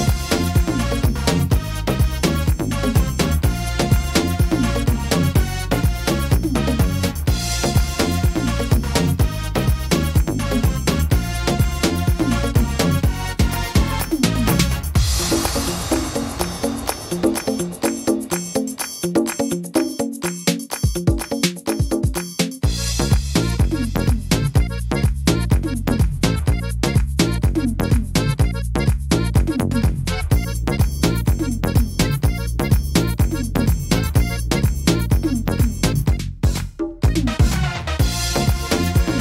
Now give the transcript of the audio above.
(no speech)